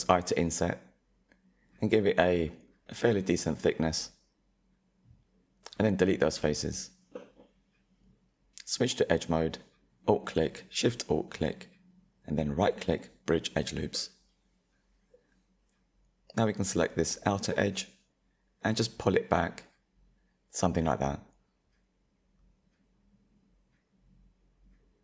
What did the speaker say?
eye to inset and give it a fairly decent thickness. And then delete those faces. Switch to edge mode, Alt click, Shift Alt click, and then right click, Bridge Edge Loops. Now we can select this outer edge and just pull it back, something like that.